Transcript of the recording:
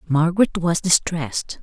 Margaret was distressed.